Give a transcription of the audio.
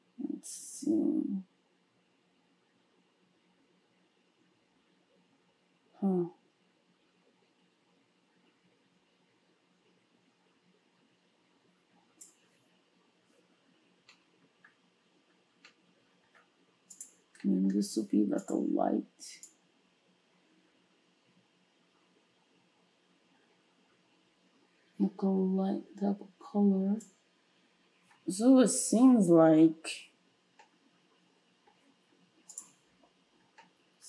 Let's see. And this will be like a light. Like a light type of color. So it seems like